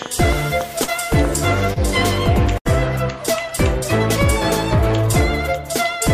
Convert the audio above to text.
(no speech)